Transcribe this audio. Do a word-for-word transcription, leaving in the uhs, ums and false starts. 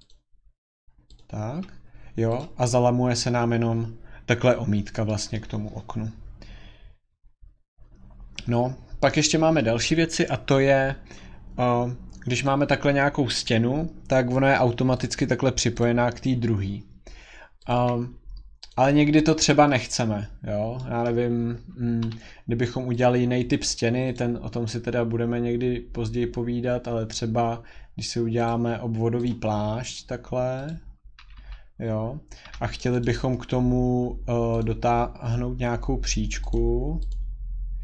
Tak, jo, a zalamuje se nám jenom takhle omítka vlastně k tomu oknu. No, pak ještě máme další věci a to je, uh, když máme takhle nějakou stěnu, tak ona je automaticky takhle připojená k té druhé. Uh, ale někdy to třeba nechceme, jo, já nevím, mm, kdybychom udělali jiný typ stěny, ten, o tom si teda budeme někdy později povídat, ale třeba když si uděláme obvodový plášť takhle, jo, a chtěli bychom k tomu uh, dotáhnout nějakou příčku,